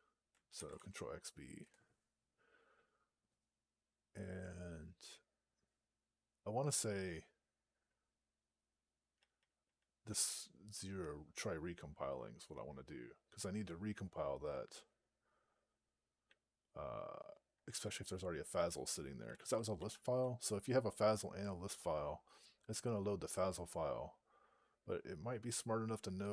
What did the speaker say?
So Control XB. And I want to say this 0, try recompiling is what I want to do, because I need to recompile that, especially if there's already a FASL sitting there, because that was a Lisp file. So if you have a FASL and a Lisp file, it's going to load the FASL file, but it might be smart enough to know